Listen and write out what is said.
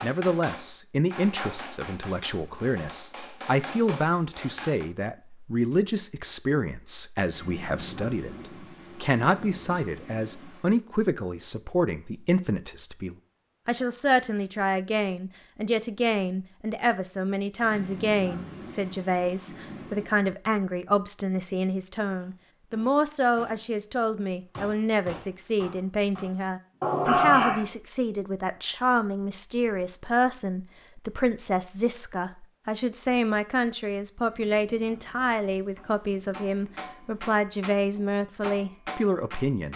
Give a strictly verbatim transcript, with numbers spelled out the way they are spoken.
Nevertheless, in the interests of intellectual clearness, I feel bound to say that religious experience, as we have studied it, cannot be cited as unequivocally supporting the infinitist belief. I shall certainly try again, and yet again, and ever so many times again, said Gervaise, with a kind of angry obstinacy in his tone. The more so as she has told me I will never succeed in painting her. And how have you succeeded with that charming, mysterious person, the Princess Ziska? I should say my country is populated entirely with copies of him, replied Gervaise mirthfully. Popular opinion